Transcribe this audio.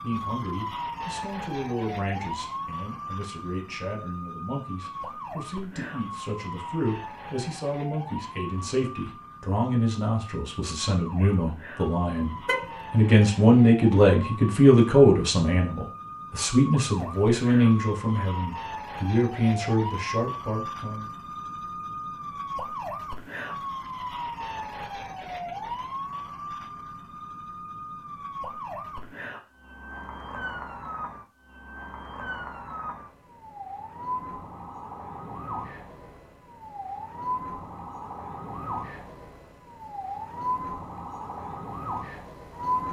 Being hungry, he swung to the lower branches, and, amidst a great chattering of the monkeys, proceeded to eat such of the fruit as he saw the monkeys ate in safety. Strong in his nostrils was the scent of Numa, the lion, and against one naked leg he could feel the coat of some animal. The sweetness of the voice of an angel from heaven. The Europeans heard the sharp bark come.